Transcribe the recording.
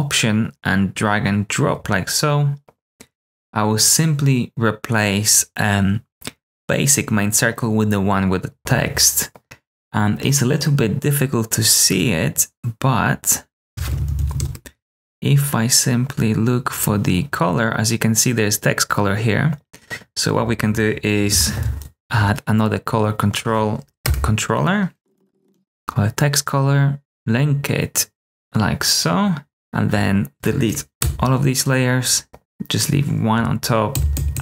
option and drag and drop like so, I will simply replace basic main circle with the one with the text. And it's a little bit difficult to see it, but if I simply look for the color, as you can see, there's text color here. So what we can do is add another color controller, call it text color, link it like so, and then delete all of these layers. Just leave one on top